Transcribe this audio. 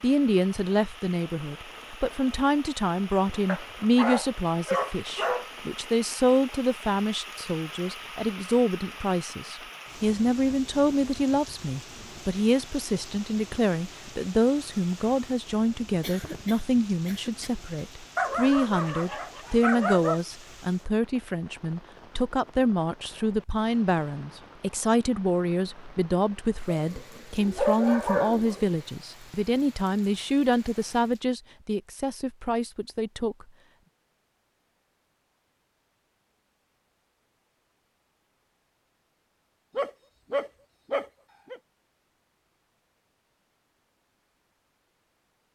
The Indians had left the neighbourhood, but from time to time brought in meagre supplies of fish, which they sold to the famished soldiers at exorbitant prices. He has never even told me that he loves me, but he is persistent in declaring that those whom God has joined together, nothing human should separate. 300 Tirnagoas and 30 Frenchmen took up their march through the pine barrens. Excited warriors, bedaubed with red, came thronging from all his villages. If at any time they shewed unto the savages the excessive price which they took,